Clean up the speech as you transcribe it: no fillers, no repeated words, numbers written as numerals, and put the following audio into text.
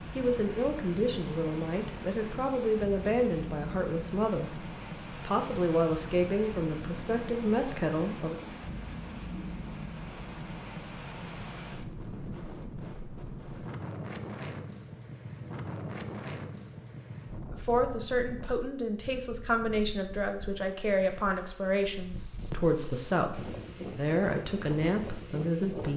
He was an ill-conditioned little mite that had probably been abandoned by a heartless mother, possibly while escaping from the prospective mess kettle of Fourth, a certain potent and tasteless combination of drugs which I carry upon explorations. Towards the south. There I took a nap under the beech.